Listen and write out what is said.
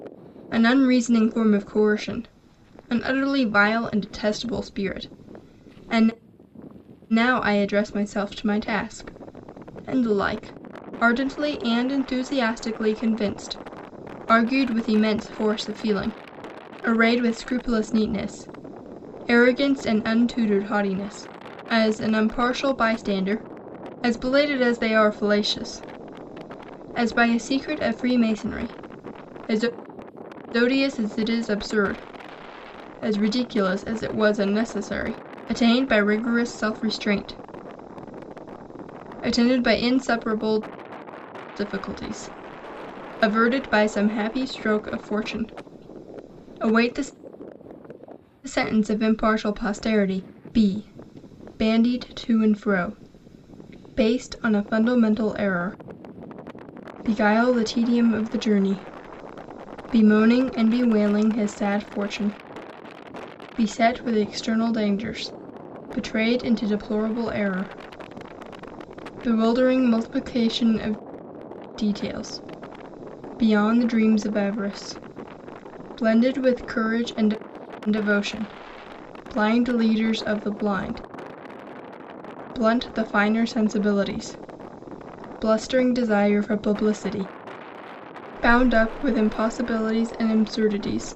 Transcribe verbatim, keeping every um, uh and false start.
an unreasoning form of coercion, an utterly vile and detestable spirit. And now I address myself to my task, and the like, ardently and enthusiastically convinced, argued with immense force of feeling, arrayed with scrupulous neatness, arrogance and untutored haughtiness, as an impartial bystander, as belated as they are fallacious, as by a secret of Freemasonry, as odious as it is absurd, as ridiculous as it was unnecessary, attained by rigorous self-restraint, attended by insuperable difficulties, averted by some happy stroke of fortune, await the sentence of impartial posterity, be bandied to and fro, based on a fundamental error, beguile the tedium of the journey, bemoaning and bewailing his sad fortune, beset with external dangers, betrayed into deplorable error, bewildering multiplication of details, beyond the dreams of avarice, blended with courage and, de- and devotion, blind leaders of the blind, blunt the finer sensibilities, blustering desire for publicity, bound up with impossibilities and absurdities,